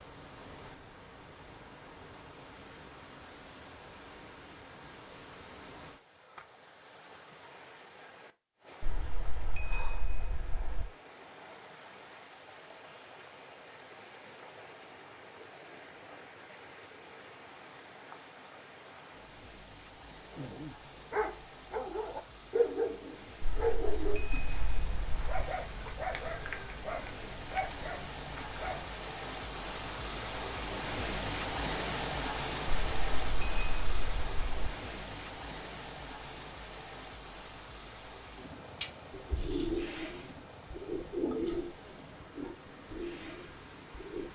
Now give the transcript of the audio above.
(no speech)